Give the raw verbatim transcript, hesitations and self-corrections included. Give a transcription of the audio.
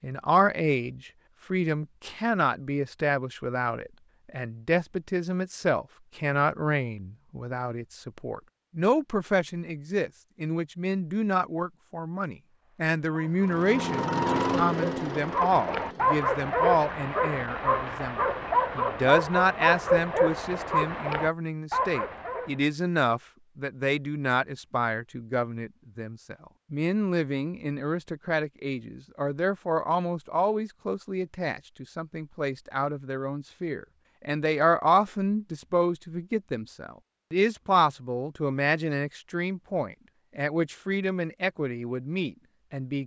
In our age, freedom cannot be established without it, and despotism itself cannot reign without its support. No profession exists in which men do not work for money, and the remuneration which is common to them all gives them all an air of resemblance. He does not ask them to assist him in governing the state. It is enough that they do not aspire to govern it themselves. Men living in aristocratic ages are therefore almost always closely attached to something placed out of their own sphere, and they are often disposed to forget themselves. It is possible to imagine an extreme point at which freedom and equity would meet and be